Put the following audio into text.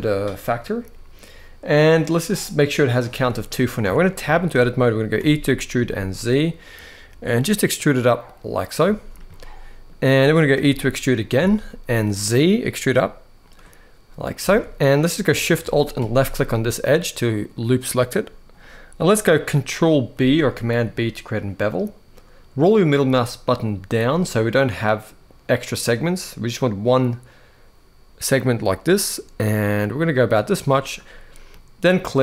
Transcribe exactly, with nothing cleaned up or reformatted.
the factor. And let's just make sure it has a count of two for now. We're going to tab into edit mode. We're going to go E to extrude and Z, and just extrude it up like so. And then we're going to go E to extrude again and Z, extrude up like so. And let's just go Shift Alt and left click on this edge to loop select it. And let's go Control B or Command B to create an bevel. Roll your middle mouse button down so we don't have extra segments. We just want one segment like this, and we're going to go about this much. Then click